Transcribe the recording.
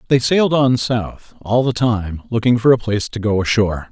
They sailed on south, all the time looking for a place to go ashore.